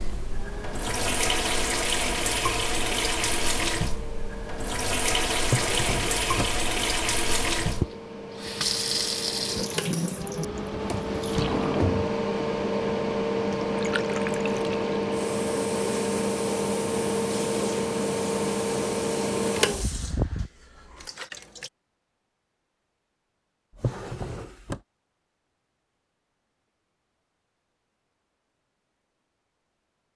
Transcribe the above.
(no speech)